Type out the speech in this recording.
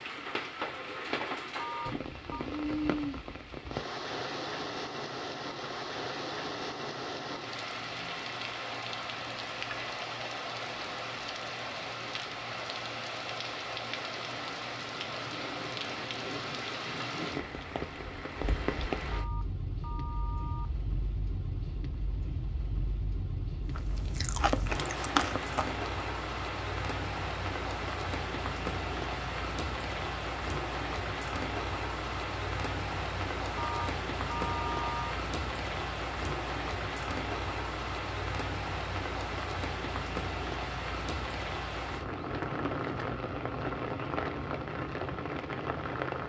(no speech)